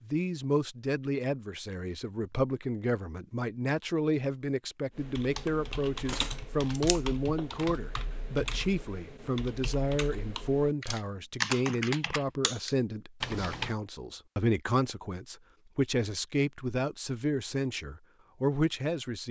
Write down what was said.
These most deadly adversaries of Republican government might naturally have been expected to make their approaches from more than one quarter, but chiefly from the desire in foreign powers to gain an improper ascendant in our councils of any consequence, which has escaped without severe censure, or which has received